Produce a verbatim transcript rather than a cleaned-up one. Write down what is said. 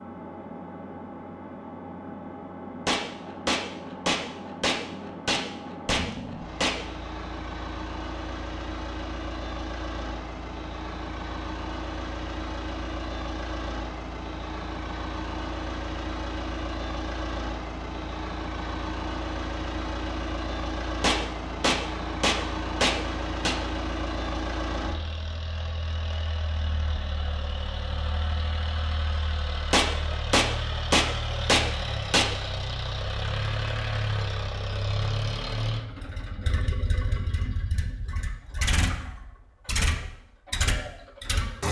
(no speech)